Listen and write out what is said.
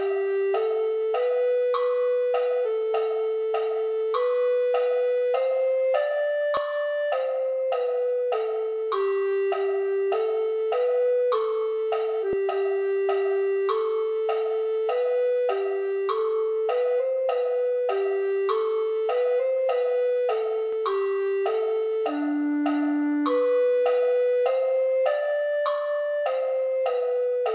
(no speech)